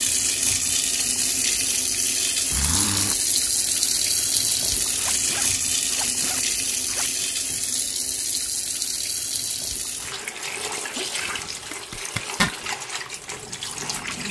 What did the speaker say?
(no speech)